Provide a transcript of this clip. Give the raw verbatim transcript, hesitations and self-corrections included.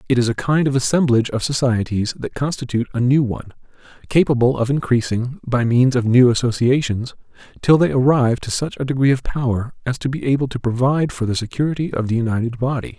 It is a kind of assemblage of societies that constitute a new one, capable of increasing, by means of new associations, till they arrive to such a degree of power as to be able to provide for the security of the united body.